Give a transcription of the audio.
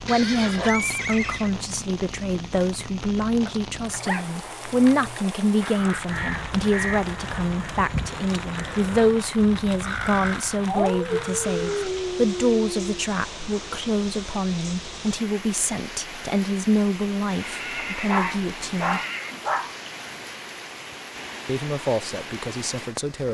when he has thus unconsciously betrayed those who blindly trust in him, when nothing can be gained from him, and he is ready to come back to England with those whom he has gone so bravely to save, the doors of the trap will close upon him, and he will be sent to end his noble life upon the guillotine. Gave him a false step because he suffered so terribly.